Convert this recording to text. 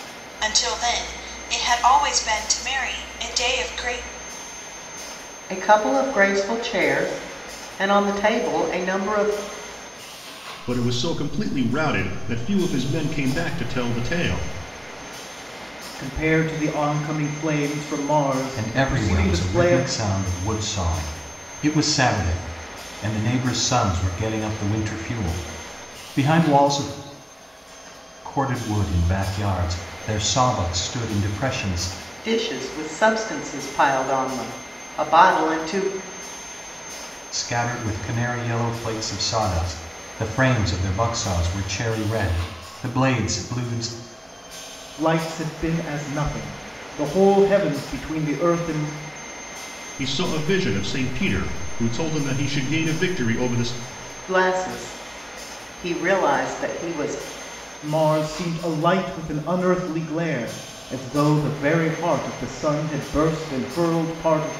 Until then, it had always been to Mary a day of great. A couple of graceful chairs, and on the table a number of. But it was so completely routed that few of his men came back to tell the tale. Compared to the oncoming flames from Mars, and everywhere was a rhythmic sound of wood sawing. It was Saturday, and the neighbors' sons were getting up the winter fuel. Behind walls of corded wood in backyards, their sawbucks stood in depressions. Dishes with substances piled on them, a bottle and two. Scattered with canary yellow flakes of sawdust, the frames of their bucksaws were cherry red, the blades blued. Lights had been as nothing, the whole heavens between the earth and... He saw a vision of St. Peter, who told him that he should gain a victory over the glasses. He realized that he was... Mars seemed alight with an unearthly glare, as though the very heart of the sun had burst and hurled part of